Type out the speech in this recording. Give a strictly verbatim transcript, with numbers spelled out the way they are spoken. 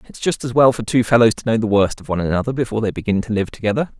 It's just as well for two fellows to know the worst of one another before they begin to live together.